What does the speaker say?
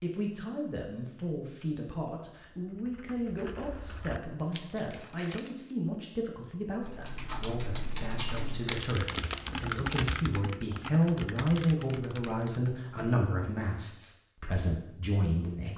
If we tie them 4 feet apart, we can go up step by step. I don't see much difficulty about that. Walter dashed up to the turret and looking seaward beheld rising over the horizon a number of masts. Present joined in